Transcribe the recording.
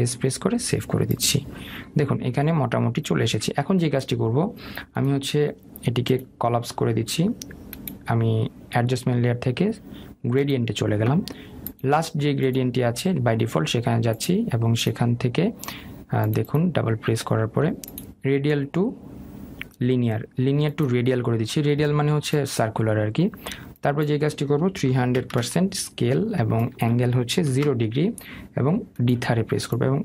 Press করে save করে দিচ্ছি। দেখুন এখানে মোটামুটি চলে এসেছি। এখন যে কাজটি করব, আমি হচ্ছে এটিকে কলাপস করে দিচ্ছি। আমি অ্যাডজাস্টমেন্ট লেয়ার থেকে গ্রেডিয়েন্টে চলে গেলাম। লাস্ট যে গ্রেডিয়েন্টটি আছে বাই ডিফল্ট সেখানে যাচ্ছি এবং সেখান থেকে দেখুন ডাবল প্রেস করার পরে radial two linear two radial করে দিচ্ছি। রেডিয়াল মানে হচ্ছে সার্কুলার আর কি। তারপর যে কাজটি করব 300% স্কেল এবং অ্যাঙ্গেল হচ্ছে 0 ডিগ্রি এবং D3 প্রেস করবো এবং